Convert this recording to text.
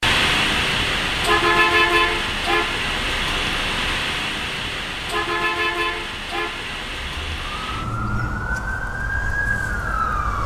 (no speech)